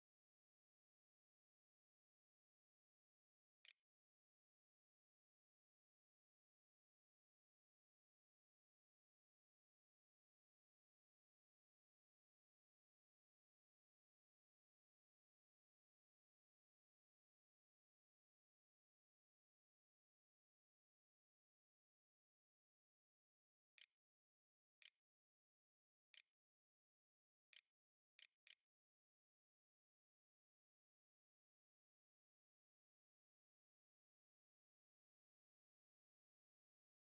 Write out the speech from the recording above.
(no speech)